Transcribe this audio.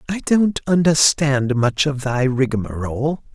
I don't understand much of thy rigmarole.